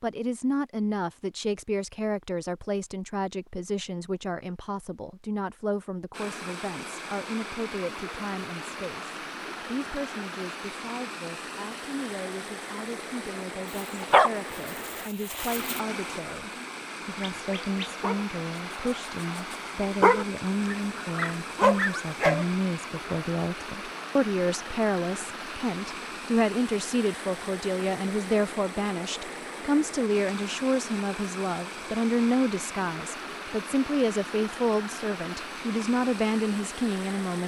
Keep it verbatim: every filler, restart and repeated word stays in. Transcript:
But it is not enough that Shakespeare's characters are placed in tragic positions which are impossible, do not flow from the course of events, are inappropriate to time and space. These personages, besides this, act in a way which is out of keeping with their definite character, and is quite arbitrary. He thrust open the screen door, pushed in, sped over the uneven floor, and flung herself on her knees before the altar. Courtiers, Perillus, Kent, who had interceded for Cordelia and was therefore banished, comes to Lear and assures him of his love, but under no disguise, but simply as a faithful old servant who does not abandon his king in a moment